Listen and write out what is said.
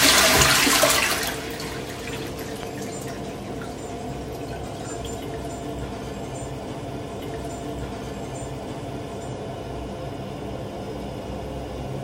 (no speech)